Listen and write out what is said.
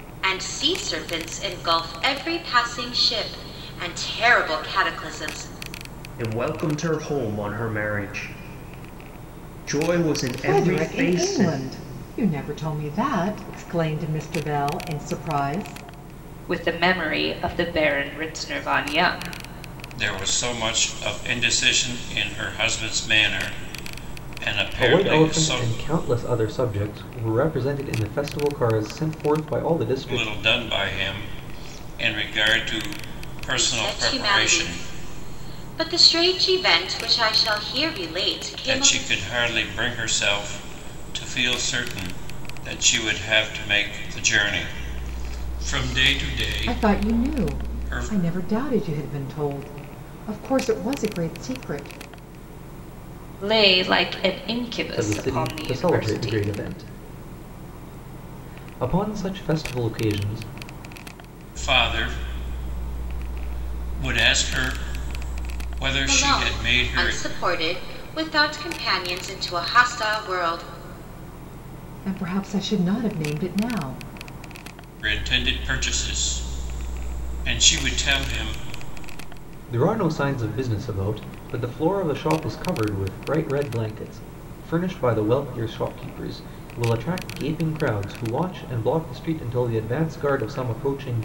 and sea serpents engulf every passing ship, and terrible cataclysms. And welcomed her home on her marriage. Joy was in every face. In England. You never told me that, exclaimed Mr. Bell in surprise. With the memory of the Baron Ritzner von Young. There was so much of indecision in her husband's manner, and apparently a white elephant and countless other subjects were represented in the festival cars sent forth by all the districts. Little done by him in regard to personal preparation. But the strange event which I shall here relate came that she could hardly bring herself to feel certain that she would have to make the journey. From day to day... I thought you knew. I never doubted you had been told. Of course it was a great secret. Lay like an incubus upon the university. To celebrate the great event. Upon such festival occasions, Father would ask her whether she had made her unsupported, without companions, into a hostile world. And perhaps I should not have named it now. Her intended purchases, and she would tell him, there are no signs of business about, but the floor of the shop is covered with bright red blankets, furnished by the wealthier shopkeepers, who will attract gaping crowds who watch and block the street until the advance guard of some approaching